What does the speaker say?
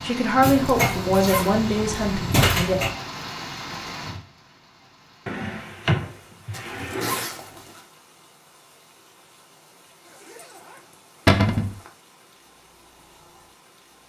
She could hardly hope for more than one day's hunting and yet.